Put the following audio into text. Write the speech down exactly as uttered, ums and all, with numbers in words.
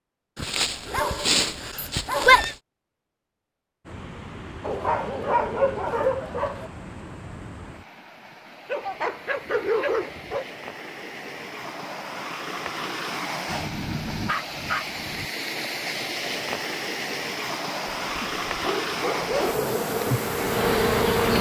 (no speech)